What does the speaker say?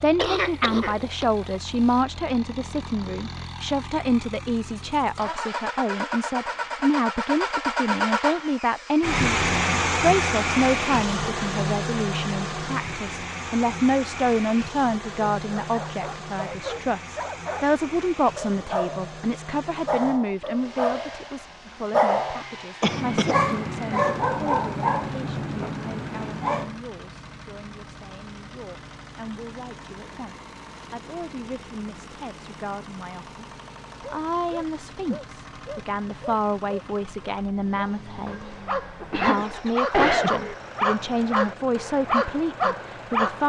Then taking Anne by the shoulders, she marched her into the sitting room, shoved her into the easy chair opposite her own, and said, "Now begin at the beginning and don't leave out any detail." Grace lost no time in putting her resolution into practice, and left no stone unturned regarding the object of her distrust. There was a wooden box on the table, and its cover had been removed and revealed that it was full of milk packages. "My sister would send a horrible invitation for you to make our home yours during your stay in New York, and will write you at once. I've already written Miss Tebbs regarding my offer." "I am the Sphinx," began the faraway voice again in the mammoth hay. "Ask me a question," then changing her voice so completely, with a